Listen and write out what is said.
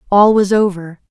All was over.